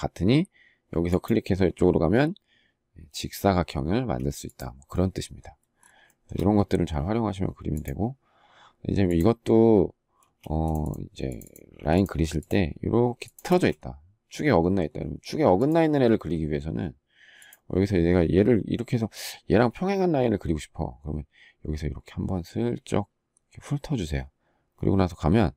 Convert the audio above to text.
같으니 여기서 클릭해서 이쪽으로 가면 직사각형을 만들 수 있다. 뭐 그런 뜻입니다. 이런 것들을 잘 활용하시면 그리면 되고, 이제 이것도 이제 라인 그리실 때 이렇게 틀어져 있다, 축에 어긋나 있다. 축에 어긋나 있는 애를 그리기 위해서는 여기서 내가 얘를 이렇게 해서 얘랑 평행한 라인을 그리고 싶어. 그러면 여기서 이렇게 한번 슬쩍 훑어주세요. 그리고 나서 가면